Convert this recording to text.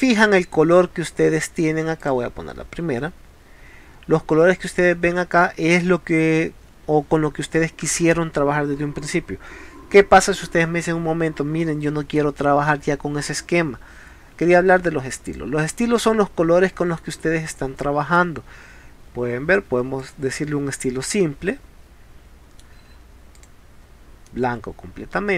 fijan el color que ustedes tienen acá. Voy a poner la primera. Los colores que ustedes ven acá es lo que, o con lo que ustedes quisieron trabajar desde un principio. ¿Qué pasa si ustedes me dicen un momento, miren, yo no quiero trabajar ya con ese esquema? Quería hablar de los estilos. Los estilos son los colores con los que ustedes están trabajando. Pueden ver, podemos decirle un estilo simple, blanco completamente.